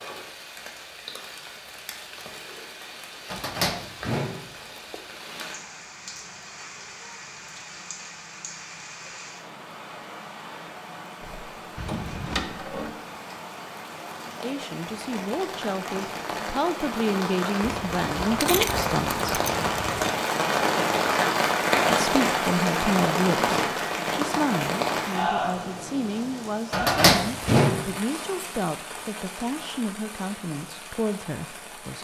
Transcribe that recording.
To see Lord Chelford palpably engaging Miss Brandon for the next dance. Sweet from her timid lips, she smiled, and her outward seeming was the same, but Rachel felt that the fashion of her countenance towards her was